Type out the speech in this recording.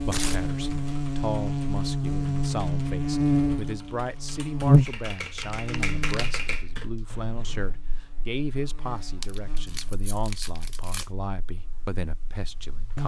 Buck Patterson, tall, muscular, and solemn-faced, with his bright city marshal badge shining on the breast of his blue flannel shirt, gave his posse directions for the onslaught upon Calliope within a pestilent